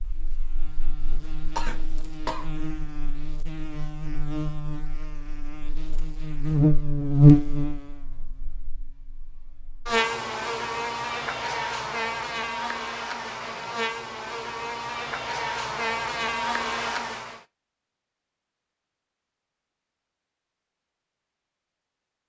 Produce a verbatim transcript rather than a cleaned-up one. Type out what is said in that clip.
(no speech)